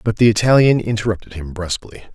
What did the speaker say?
But the Italian interrupted him brusquely.